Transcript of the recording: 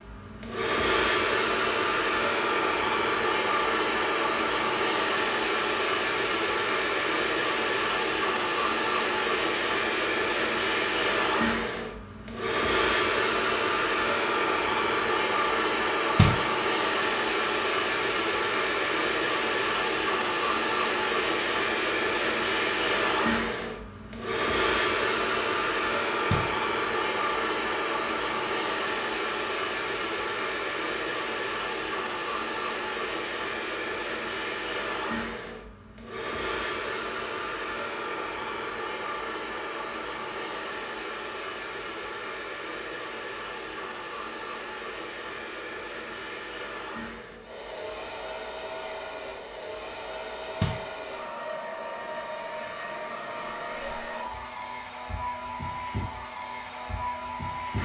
(no speech)